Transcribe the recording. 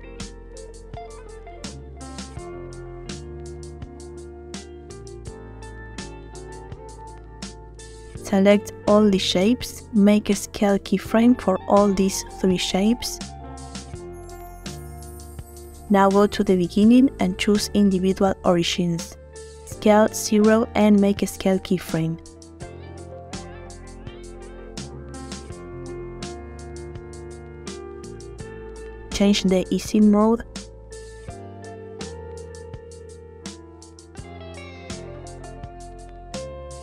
Select all the shapes, make a scale keyframe for all these 3 shapes. Now go to the beginning and choose individual origins. Scale 0 and make a scale keyframe. Change the easy mode.